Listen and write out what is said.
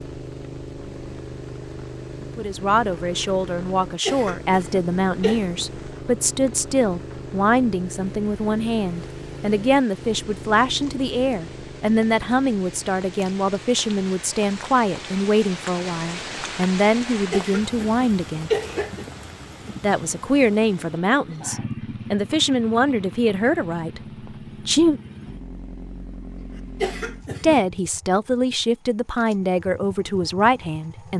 Put his rod over his shoulder and walk ashore, as did the mountaineers, but stood still, winding something with one hand, and again the fish would flash into the air, and then that humming would start again while the fisherman would stand quiet and waiting for a while, and then he would begin to wind again. That was a queer name for the mountains, and the fisherman wondered if he had heard aright. Shoot! Instead, he stealthily shifted the pine dagger over to his right hand and